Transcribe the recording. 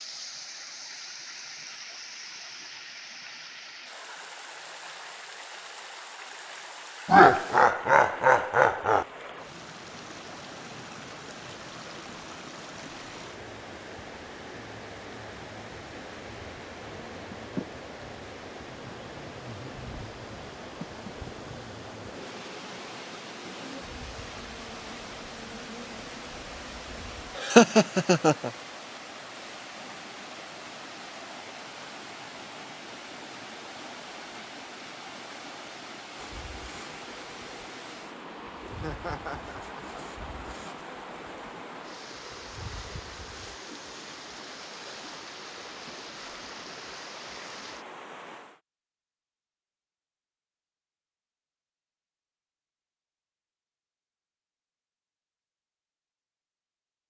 (no speech)